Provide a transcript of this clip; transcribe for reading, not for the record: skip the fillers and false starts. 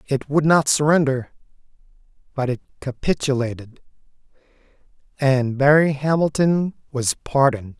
It would not surrender, but it capitulated. And Barry Hamilton was pardoned.